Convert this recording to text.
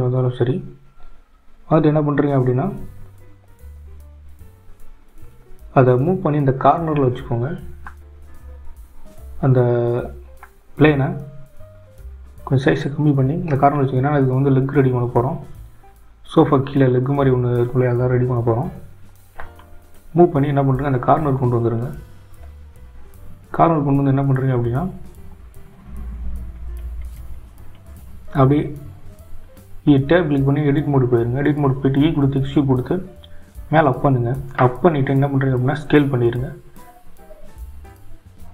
இருந்தாலும் சரி. அது என்ன பண்ணுறீங்க அப்படின்னா அதை மூவ் பண்ணி இந்த கார்னரில் வச்சுக்கோங்க. அந்த பிளேனை கொஞ்சம் சைஸை கம்மி பண்ணி இந்த கார்னர் வச்சிங்கன்னா அதுக்கு வந்து லெக் ரெடி பண்ண போகிறோம். சோஃபா கீழே லெக் மாதிரி ஒன்று இருக்குல்ல, அதான் ரெடி பண்ண போகிறோம். மூவ் பண்ணி என்ன பண்ணுறீங்க, அந்த கார்னர் கொண்டு வந்துடுங்க. கார்னர் கொண்டு வந்து என்ன பண்ணுறீங்க அப்படின்னா அப்படியே டேப் கிளிக் பண்ணி எடிட் மோடு போயிடுங்க. எடிட் மோடு போய்ட்டு கொடுத்து எக்ஸ்யூ கொடுத்து மேலே அப் பண்ணுங்கள். அப் பண்ணிவிட்டு என்ன பண்ணுறீங்க அப்படின்னா ஸ்கேல் பண்ணிடுங்க.